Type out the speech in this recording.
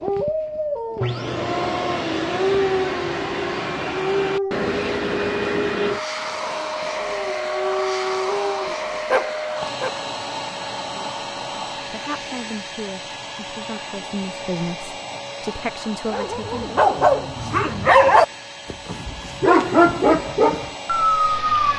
Perhaps I've been here and presumptuous in this business. Detection to overtake me.